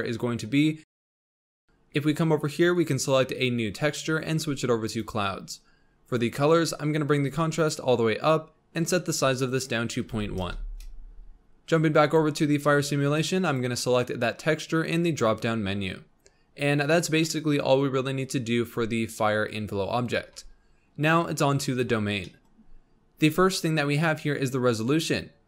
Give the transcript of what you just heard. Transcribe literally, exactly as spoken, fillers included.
is going to be. If we come over here, we can select a new texture and switch it over to clouds. For the colors, I'm going to bring the contrast all the way up and set the size of this down to zero point one. Jumping back over to the fire simulation, I'm going to select that texture in the drop down menu. And that's basically all we really need to do for the fire inflow object. Now it's on to the domain. The first thing that we have here is the resolution.